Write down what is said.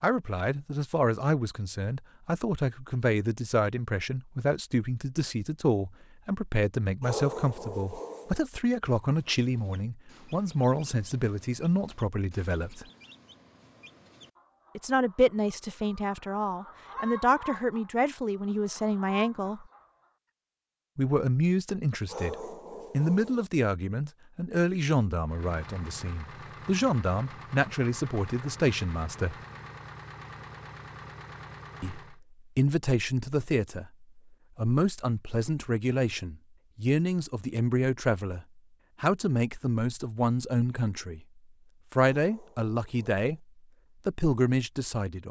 I replied that as far as I was concerned, I thought I could convey the desired impression without stooping to deceit at all, and prepared to make myself comfortable. But at 3 o'clock on a chilly morning, one's moral sensibilities are not properly developed. It's not a bit nice to faint after all, and the doctor hurt me dreadfully when he was setting my ankle. We were amused and interested. In the middle of the argument, an early gendarme arrived on the scene. The gendarme naturally supported the station master. Invitation to the theatre. A most unpleasant regulation. Yearnings of the embryo traveller. How to make the most of one's own country. Friday, a lucky day. The pilgrimage decided on.